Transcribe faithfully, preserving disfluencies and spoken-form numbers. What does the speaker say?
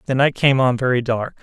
The night came on very dark.